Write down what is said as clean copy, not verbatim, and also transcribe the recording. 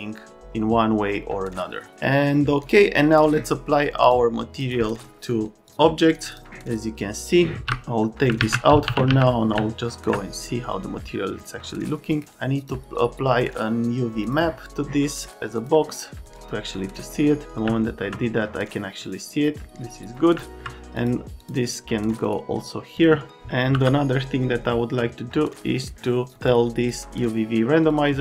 in one way or another. And okay, and now let's apply our material to object. As you can see, I'll take this out for now and I'll just go and see how the material is actually looking. I need to apply an UV map to this as a box to see it. The moment that I did that, I can actually see it. This is good. And this can go also here. And another thing that I would like to do is to tell this UVV randomizer